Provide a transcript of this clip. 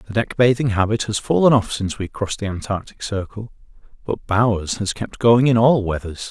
The deck bathing habit has fallen off since we crossed the Antarctic Circle, but Bowers has kept going in all weathers.